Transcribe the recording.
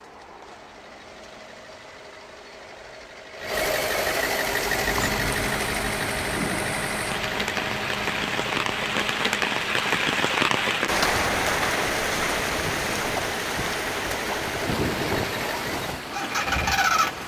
(no speech)